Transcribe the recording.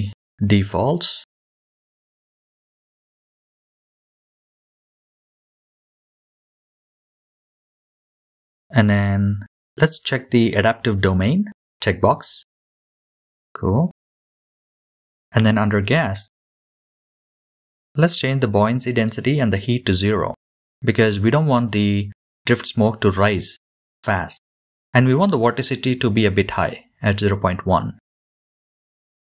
defaults, and then let's check the adaptive domain checkbox. Cool. And then under gas, let's change the buoyancy density and the heat to 0 because we don't want the drift smoke to rise fast. And we want the vorticity to be a bit high at 0.1.